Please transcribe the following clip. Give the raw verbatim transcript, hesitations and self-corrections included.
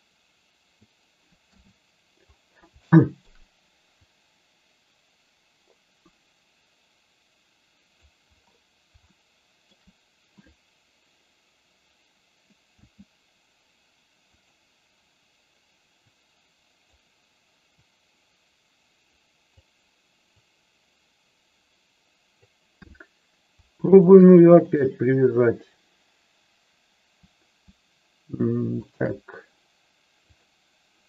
Пробуем ее опять привязать. Так.